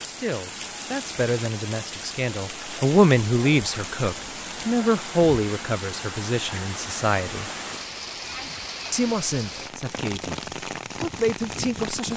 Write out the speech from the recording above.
Still, that's better than a domestic scandal. A woman who leaves her cook never wholly recovers her position in society. She mustn't, said Katie. What made her think of such a